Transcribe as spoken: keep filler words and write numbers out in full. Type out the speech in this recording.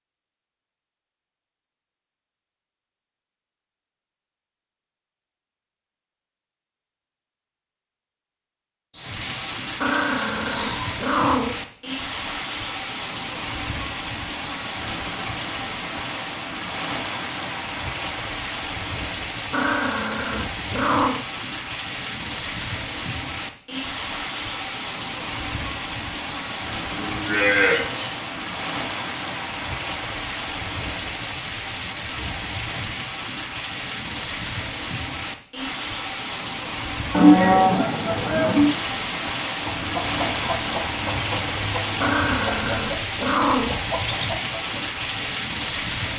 (no speech)